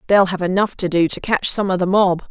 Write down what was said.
They'll have enough to do to catch some of the mob.